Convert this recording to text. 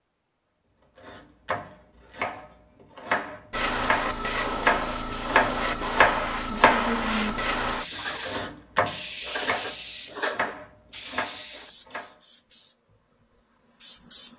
(no speech)